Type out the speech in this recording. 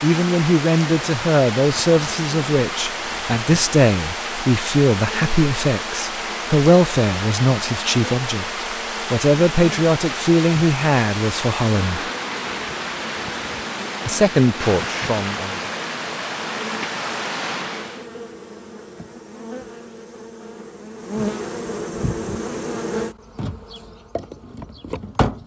even when he rendered to her those services of which, at this day, we feel the happy effects. Her welfare was not his chief object. Whatever patriotic feeling he had was for Holland. A second port shone on.